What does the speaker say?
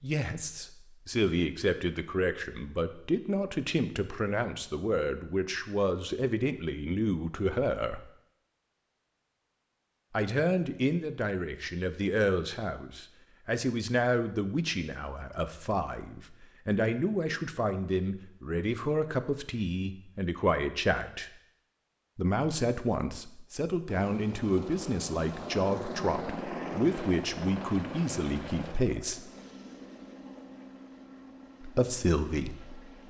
"Yes." Sylvie accepted the correction, but did not attempt to pronounce the word, which was evidently new to her. I turned in the direction of the Earl's house, as it was now the witching hour of 5, and I knew I should find them ready for a cup of tea and a quiet chat. The Mouse at once settled down into a business-like jog-trot, with which we could easily keep pace. Of Sylvie.